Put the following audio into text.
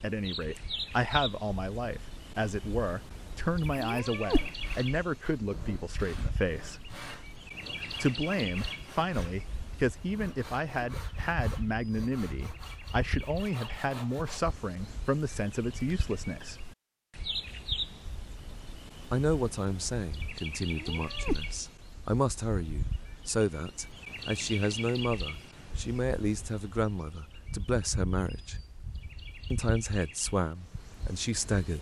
At any rate, I have all my life, as it were, turned my eyes away, and never could look people straight in the face. To blame, finally, because even if I had had magnanimity, I should only have had more suffering from the sense of its uselessness. I know what I am saying, continued the Marchioness. I must hurry you, so that, as she has no mother, she may at least have a grandmother to bless her marriage. Valentine's head swam, and she staggered.